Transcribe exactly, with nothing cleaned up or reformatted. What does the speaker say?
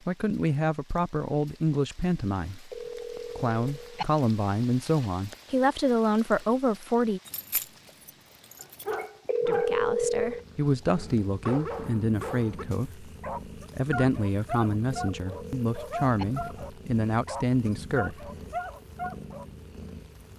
Why couldn't we have a proper Old English pantomime? Clown, Columbine, and so on. He left it alone for over forty. McAllister. He was dusty-looking and in a frayed coat. Evidently a common messenger. He looked charming in an outstanding skirt.